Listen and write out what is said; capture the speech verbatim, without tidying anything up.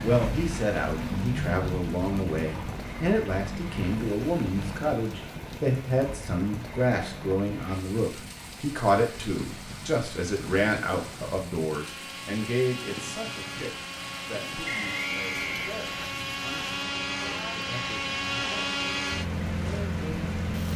Well, he set out, and he traveled a long way, and at last he came to a woman's cottage that had some grass growing on the roof. He caught it too, just as it ran out of doors, and gave it such a kick that he lay dead.